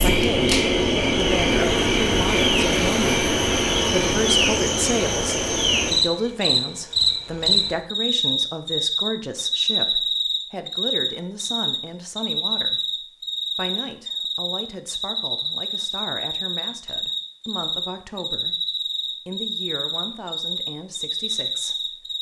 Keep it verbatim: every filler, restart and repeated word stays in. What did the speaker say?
The diverse colored sails, the gilded vans, the many decorations of this gorgeous ship had glittered in the sun and sunny water. By night, a light had sparkled like a star at her masthead. The month of October, in the year one thousand sixty-six,